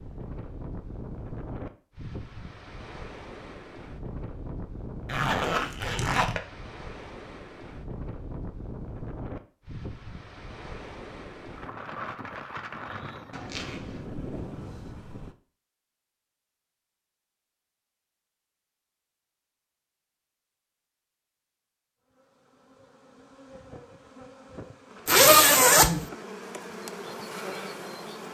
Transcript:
(no speech)